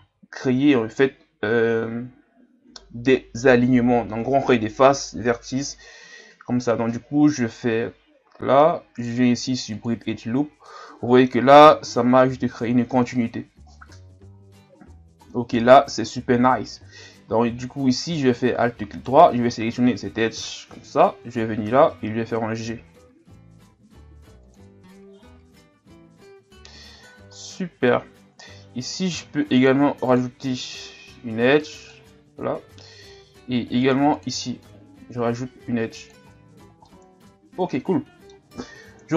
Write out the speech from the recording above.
créer en fait des alignements. Donc on crée des faces, des vertices comme ça. Donc du coup je fais là, je viens ici sur Repeat Loop. Vous voyez que là ça m'a juste créé une continuité. Ok, là c'est super nice. Donc du coup ici je vais faire Alt clic droit, je vais sélectionner cet edge comme ça, je vais venir là et je vais faire un G. Super. Ici je peux également rajouter une edge, voilà, et également ici je rajoute une edge. Ok, cool.